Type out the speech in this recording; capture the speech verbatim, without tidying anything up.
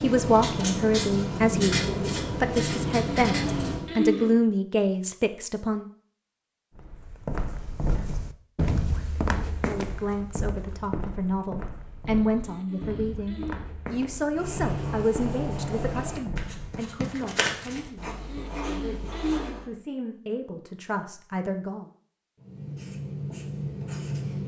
He was walking hurriedly, as usual, but with his head bent, and a gloomy gaze fixed upon me. I would glance over the top of her novel, and went on with her reading. You saw yourself I was engaged with a customer, and could not attend to you, who seem able to trust either God